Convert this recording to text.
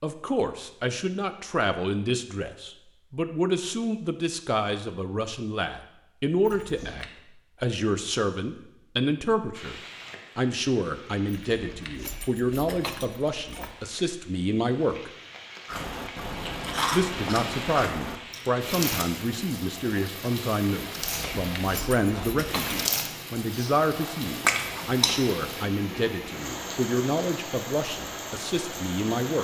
Of course, I should not travel in this dress, but would assume the disguise of a Russian lad in order to act as your servant and interpreter. I'm sure I'm indebted to you for your knowledge of Russian assist me in my work. This did not surprise me, for I sometimes receive mysterious unsigned notes from my friends the refugees when they desire to see me. I'm sure I'm indebted to you for your knowledge of Russian assist me in my work.